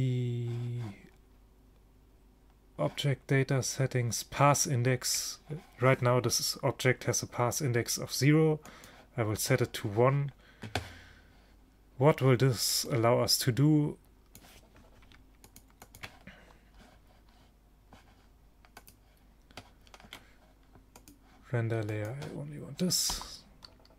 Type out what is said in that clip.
the object data settings path index. Right now this object has a path index of 0. I will set it to 1. What will this allow us to do? Render layer, I only want this.